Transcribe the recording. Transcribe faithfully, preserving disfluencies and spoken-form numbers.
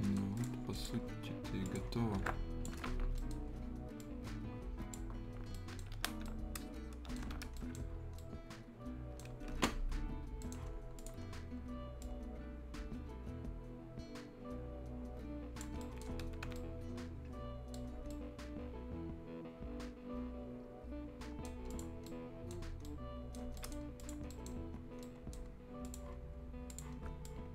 Ну вот, по сути-то и готово.